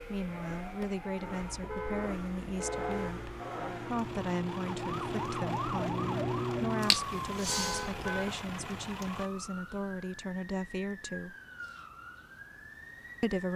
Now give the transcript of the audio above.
Meanwhile, really great events are preparing in the east of Europe. Not that I am going to inflict them upon you, nor ask you to listen to speculations which even those in authority turn a deaf ear to.